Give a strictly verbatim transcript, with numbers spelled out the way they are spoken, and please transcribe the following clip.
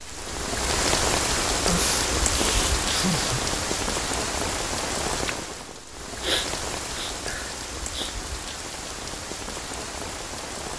(no speech)